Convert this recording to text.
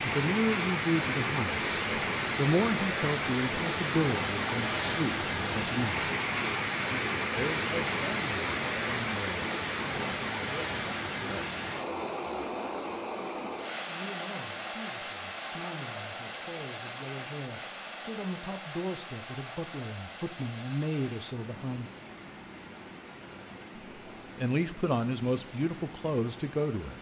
The nearer he drew to the house, the more he felt the impossibility of going to sleep in such an attitude. "There's no sun here, and it's not bright." "You are beautiful," smiling with her coils of yellow hair, stood on the top doorstep with a butler and a footman and a maid or so behind her. And Leif put on his most beautiful clothes to go to it.